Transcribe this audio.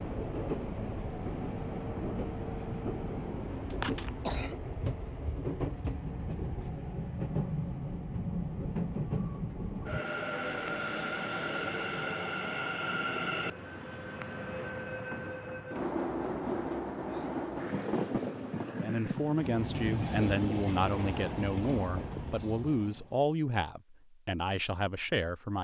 Inform against you, and then you will not only get no more, but will lose all you have, and I shall have a share for my